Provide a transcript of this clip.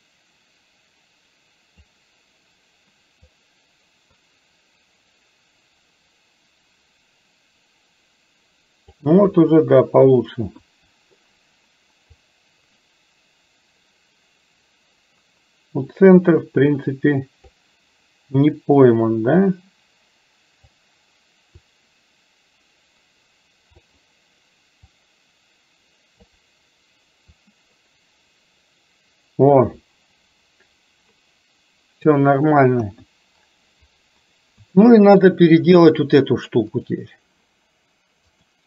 Вот уже, да, получше. Вот центр, в принципе, не пойман, да? О, все нормально. Ну и надо переделать вот эту штуку теперь.